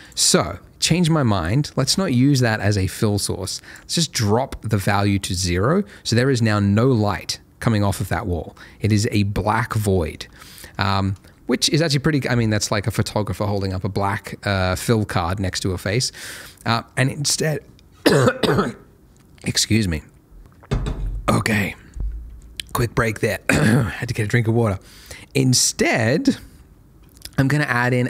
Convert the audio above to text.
So change my mind. Let's not use that as a fill source. Let's just drop the value to 0. So there is now no light coming off of that wall. It is a black void, which is actually pretty, I mean, that's like a photographer holding up a black fill card next to a face. And instead, excuse me. Okay, quick break there. Had to get a drink of water. Instead, I'm going to add in